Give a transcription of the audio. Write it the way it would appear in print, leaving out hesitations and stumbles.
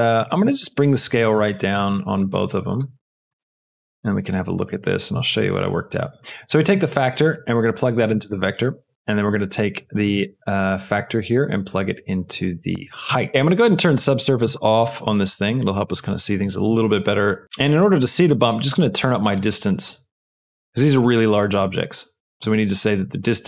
I'm going to just bring the scale right down on both of them. And we can have a look at this, and I'll show you what I worked out. So we take the factor, and we're going to plug that into the vector. And then we're going to take the factor here and plug it into the height. Okay, I'm going to go ahead and turn subsurface off on this thing. It'll help us kind of see things a little bit better. And in order to see the bump, I'm just going to turn up my distance, because these are really large objects. So we need to say that the distance